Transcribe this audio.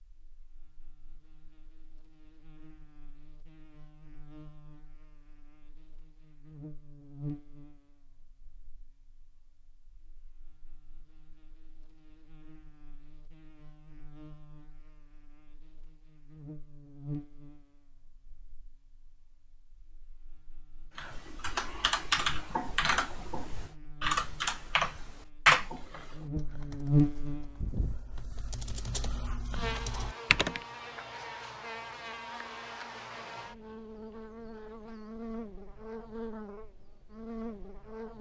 (no speech)